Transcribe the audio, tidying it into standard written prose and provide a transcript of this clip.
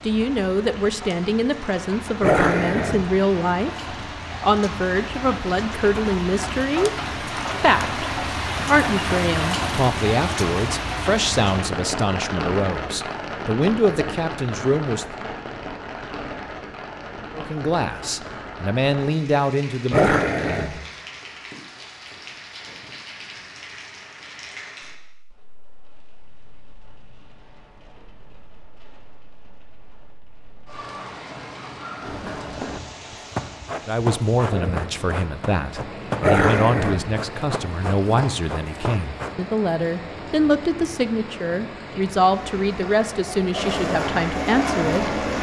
Do you know that we're standing in the presence of a romance in real life? On the verge of a blood-curdling mystery? Fact. Aren't you, Graham? Promptly afterwards, fresh sounds of astonishment arose. The window of the captain's room was broken glass, and a man leaned out into the moonlight. I was more than a match for him at that, and he went on to his next customer no wiser than he came. The letter, then looked at the signature, resolved to read the rest as soon as she should have time to answer it,